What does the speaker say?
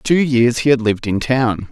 2 years he had lived in town.